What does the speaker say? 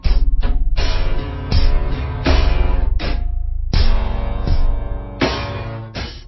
(no speech)